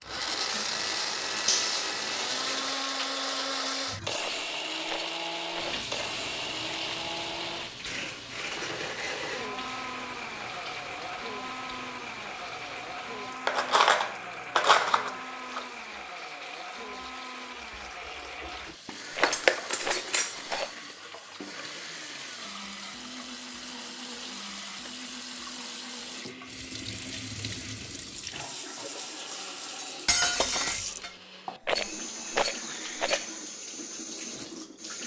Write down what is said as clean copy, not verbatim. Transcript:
(no speech)